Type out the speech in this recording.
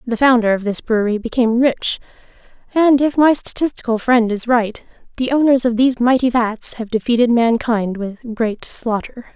The founder of this brewery became rich, and if my statistical friend is right, the owners of these mighty vats have defeated mankind with great slaughter.